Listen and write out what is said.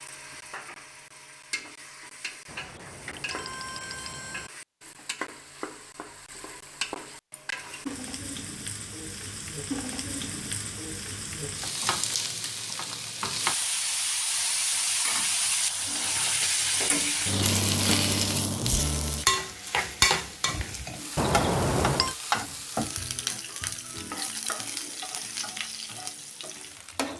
(no speech)